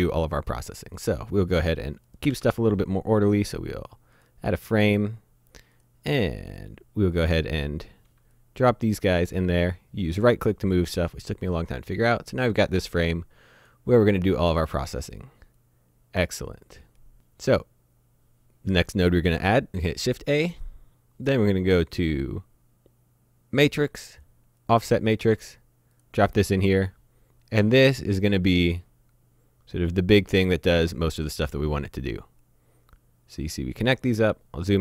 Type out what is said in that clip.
do all of our processing. So we'll go ahead and keep stuff a little bit more orderly. So we'll add a frame, and we'll go ahead and drop these guys in there. Use right click to move stuff, which took me a long time to figure out. So now we've got this frame where we're going to do all of our processing. Excellent. So the next node we're going to add, hit Shift A. Then we're going to go to Matrix, Offset Matrix, drop this in here. And this is going to be sort of the big thing that does most of the stuff that we want it to do. So you see we connect these up. I'll zoom